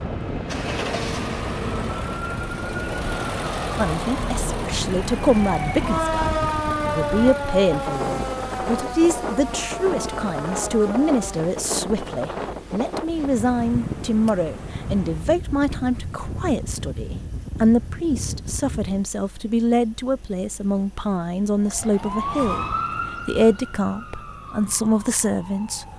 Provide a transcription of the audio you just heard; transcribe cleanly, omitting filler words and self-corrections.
Finding especially to Comrade Bickersdyke will be a pain for you, but it is the truest kindness to administer it swiftly. Let me resign tomorrow and devote my time to quiet study. And the priest suffered himself to be led to a place among pines on the slope of a hill. The aide-de-camp and some of the servants